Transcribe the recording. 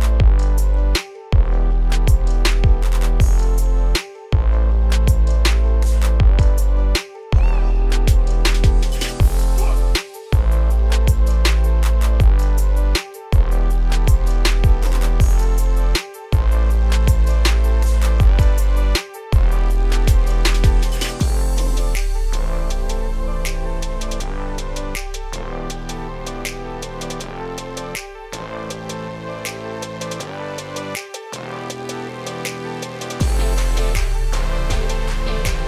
(no speech)